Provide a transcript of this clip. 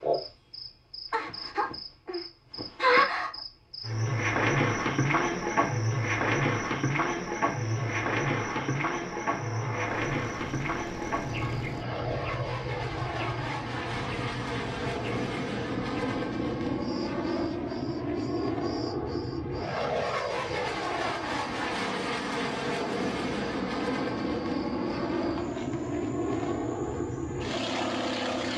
(no speech)